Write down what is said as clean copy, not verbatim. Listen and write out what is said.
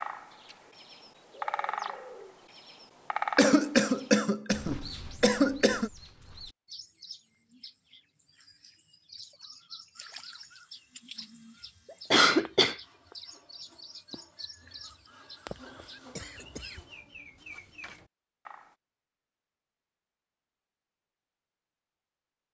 (no speech)